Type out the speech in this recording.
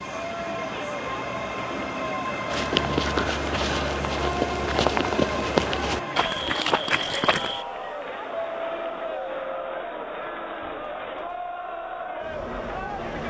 (no speech)